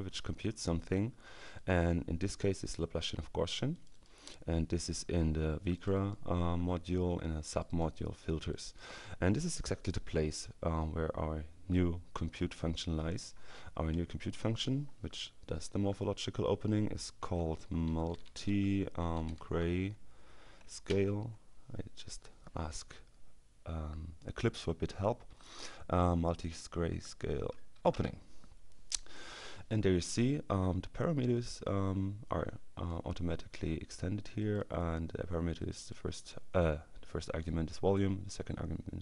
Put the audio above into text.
which computes something, and in this case it's Laplacian of Gaussian, and this is in the VCRA module, in a sub-module filters, and this is exactly the place where our new compute function lies. Our new compute function, which does the morphological opening, is called multi-grayscale. I just ask Eclipse for a bit help. Multi-grayscale opening. And there you see the parameters are automatically extended here, and the parameter is the first argument is volume, the second argument